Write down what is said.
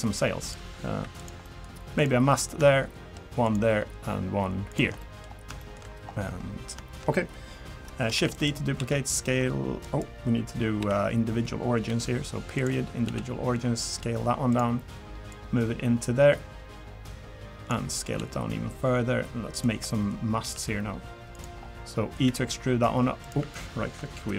some sails. Maybe a mast there, one there, and one here. And okay. Shift D to duplicate, scale. Oh, we need to do individual origins here. So period, individual origins, scale that one down, move it into there, and scale it down even further. And let's make some masts here now. So E to extrude that one up. Oh, right click, we